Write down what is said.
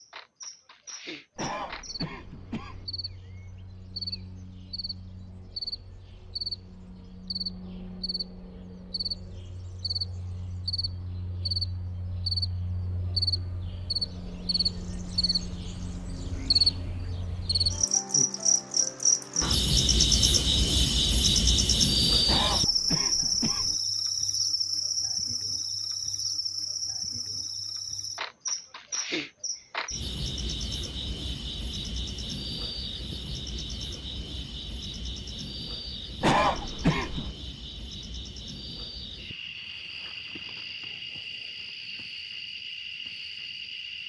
(no speech)